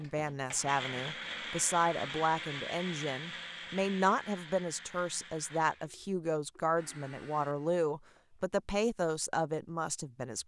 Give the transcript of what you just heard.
Van Ness Avenue, beside a blackened engine, may not have been as terse as that of Hugo's guardsmen at Waterloo, but the pathos of it must have been as